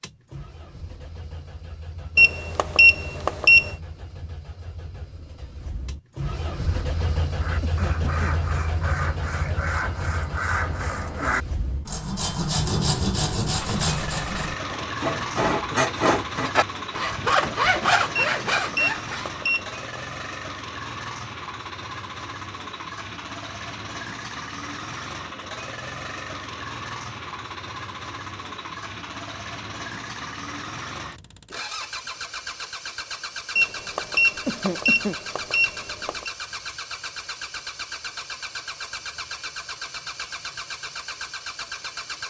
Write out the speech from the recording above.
(no speech)